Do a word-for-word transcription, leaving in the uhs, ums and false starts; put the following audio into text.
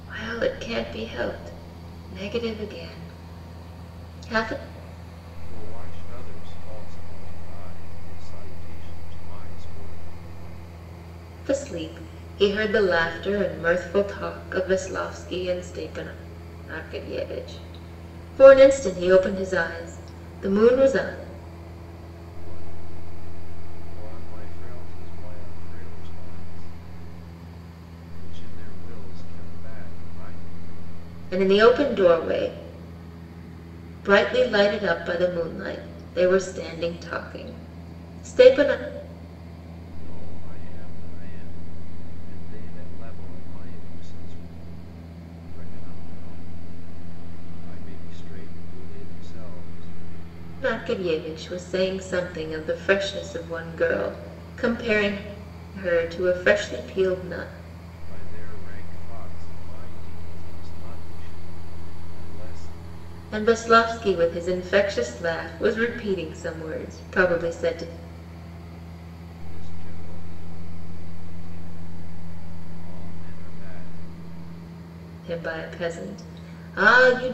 Well, it can't be helped. Negative again. Half a... Well, why should others fall suppose I give salutation to my sport? Asleep, he heard the laughter and mirthful talk of Veslovsky and Stepan Arkadyevitch. For an instant he opened his eyes. The moon was up. And in the open doorway, brightly lighted up by the moonlight, they were standing talking. Stepan... Oh, I am that I am, and they that level at my innocence reckon up their own. I may be straight, do they themselves. Arkadyevitch was saying something of the freshness of one girl, comparing her to a freshly peeled nut. And Veslovsky, with his infectious laugh, was repeating some words, probably said to him. Him by a peasant. Ah, you